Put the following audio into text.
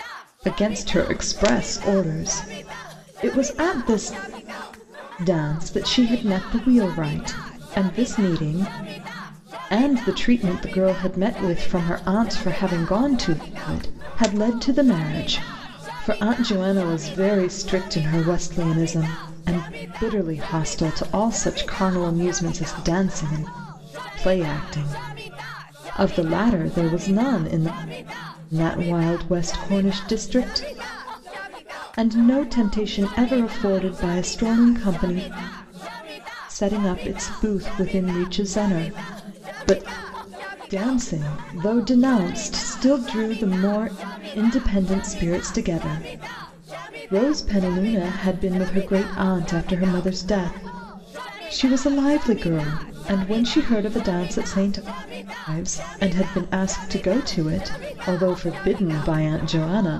against her express orders. It was at this dance that she had met the wheelwright, and this meeting, and the treatment the girl had met with from her aunts for having gone to it, had led to the marriage. For Aunt Joanna was very strict in her Wesleyanism, and bitterly hostile to all such carnal amusements as dancing and play-acting. Of the latter there was none in that wild West Cornish district, and no temptation ever afforded by a strolling company setting up its booth within reach of Zenner. But dancing, though denounced, still drew the more independent spirits together. Rose Penaluna had been with her great-aunt after her mother's death. She was a lively girl, and when she heard of a dance at St. Ives, and had been asked to go to it, although forbidden by Aunt Joanna,